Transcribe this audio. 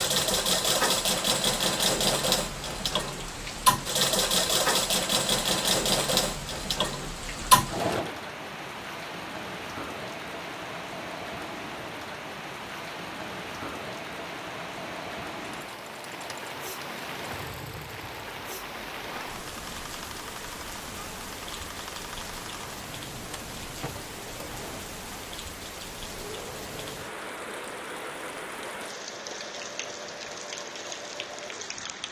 (no speech)